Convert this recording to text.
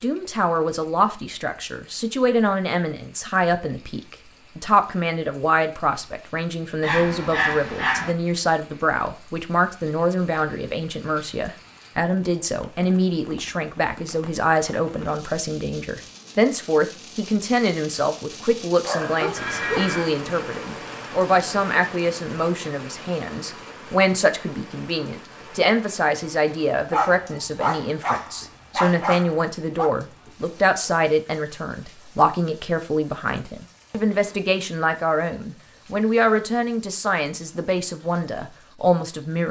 Doom Tower was a lofty structure, situated on an eminence high up in the peak. The top commanded a wide prospect, ranging from the hills above the Ribble to the near side of the Brow, which marked the northern boundary of ancient Mercia. Adam did so, and immediately shrank back as though his eyes had opened on pressing danger. Thenceforth, he contented himself with quick looks and glances, easily interpreted, or by some acquiescent motion of his hands, when such could be convenient, to emphasize his idea of the correctness of any inference. So Nathaniel went to the door, looked outside it, and returned, locking it carefully behind him. Of investigation like our own, when we are returning to science as the base of wonder, almost of miracle.